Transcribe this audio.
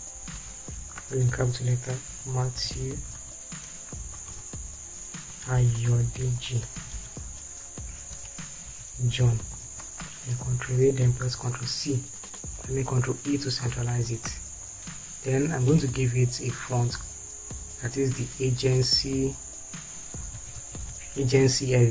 Encapsulator Matthew Ayodeji John. And Ctrl A, then press Ctrl C. Let me Ctrl E to centralize it. Then I'm going to give it a font, that is the agency